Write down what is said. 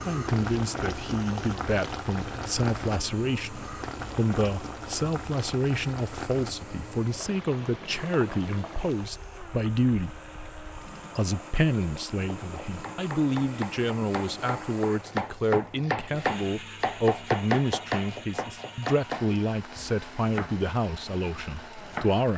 I'm convinced that he did that from self-laceration, from the self-laceration of falsity for the sake of the charity imposed by duty, as a penance laid on him. I believe the general was afterwards declared incapable of administering his... Dreadfully like to set fire to the house, Alyosha, to our